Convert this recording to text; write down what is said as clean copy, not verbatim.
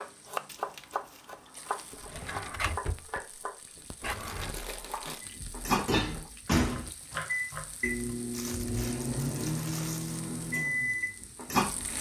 (no speech)